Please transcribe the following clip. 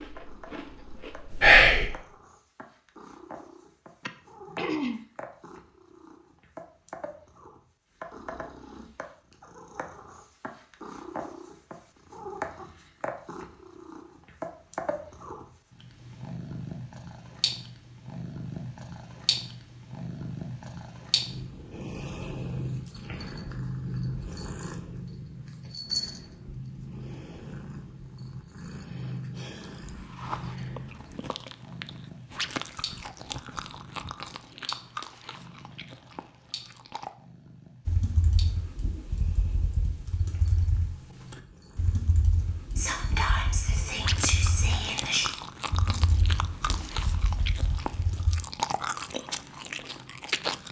(no speech)